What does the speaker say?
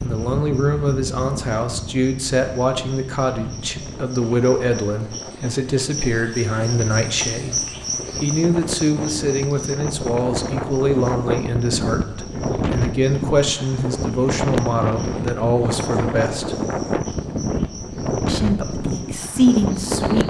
In the lonely room of his aunt's house, Jude sat watching the cottage of the widow Edlin as it disappeared behind the nightshade. He knew that Sue was sitting within its walls equally lonely and disheartened, and again questioned his devotional motto that all was for the best. The exceeding sweet